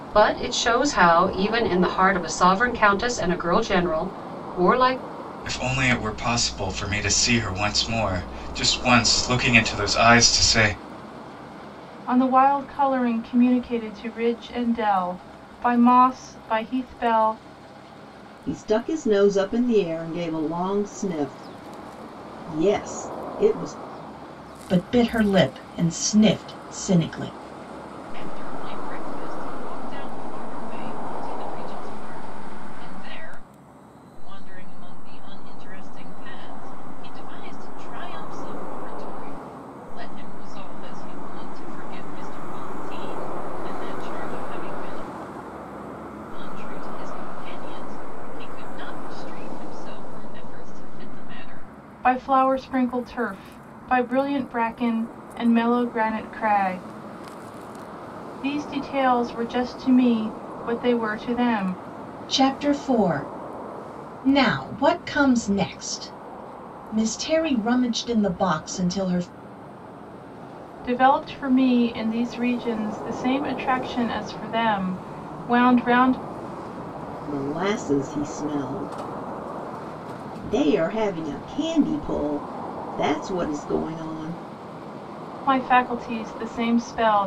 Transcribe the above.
But it shows how, even in the heart of a sovereign countess and a girl general, warlike... If only it were possible for me to see her once more, just once, looking into those eyes to say... On the wild coloring communicated to ridge and dell, by moss, by heath bell... He stuck his nose up in the air and gave a long sniff. Yes, it was... But bit her lip and sniffed cynically. By flower-sprinkled turf, by brilliant bracken and mellow granite crag. These details were just to me what they were to them. Chapter 4. Now, what comes next? Miss Terry rummaged in the box until her... Developed for me in these regions the same attraction as for them, wound round... Molasses he smelled. They are having a candy pull. That's what is going on. My faculties the same spell